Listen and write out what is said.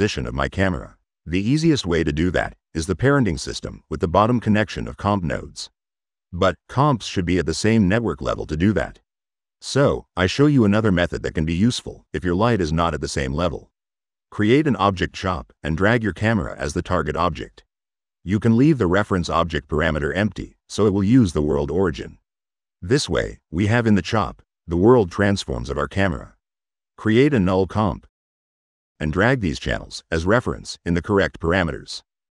position of my camera. The easiest way to do that is the parenting system with the bottom connection of comp nodes. But comps should be at the same network level to do that. So, I show you another method that can be useful if your light is not at the same level. Create an object chop and drag your camera as the target object. You can leave the reference object parameter empty, so it will use the world origin. This way, we have in the chop the world transforms of our camera. Create a null comp and drag these channels as reference in the correct parameters.